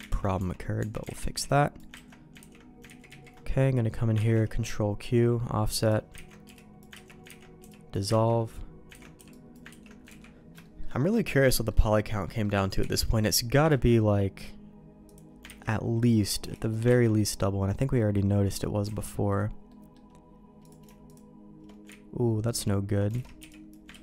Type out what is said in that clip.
problem occurred, but we'll fix that. Okay, I'm going to come in here, Control Q, offset, dissolve. I'm really curious what the poly count came down to at this point. It's got to be like at the very least double, and I think we already noticed it was before. Ooh, that's no good.